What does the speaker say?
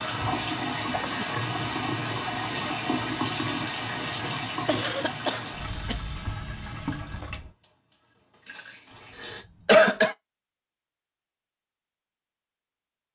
(no speech)